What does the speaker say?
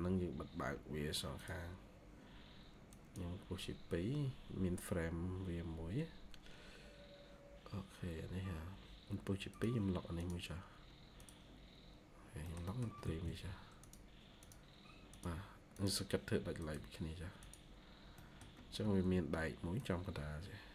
nâng những bật bạc về sòng khang nhưng cô chỉ pí min frame về mũi ok này hả mình cô chỉ pí em lọ này mới cho em lọ mình tìm đi cho mà anh sẽ cắt thử lại cái này cho trong miền đại mũi trong cái đá